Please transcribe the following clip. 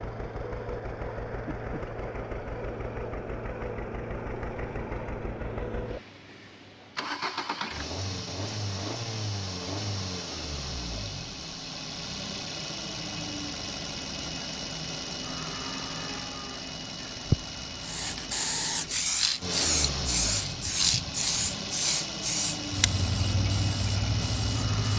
(no speech)